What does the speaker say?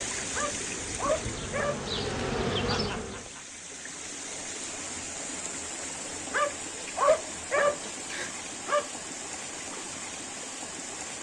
(no speech)